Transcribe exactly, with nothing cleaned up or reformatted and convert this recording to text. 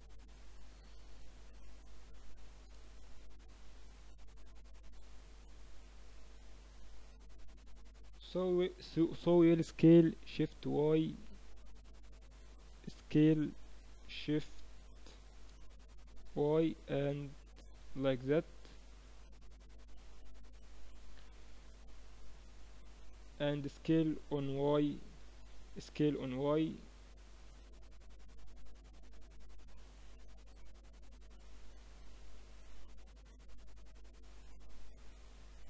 So so so we'll scale shift Y, scale shift Y, and like that, and scale on Y, scale on Y,